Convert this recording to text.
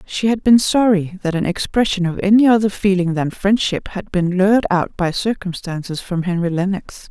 She had been sorry that an expression of any other feeling than friendship had been lured out by circumstances from Henry Lennox.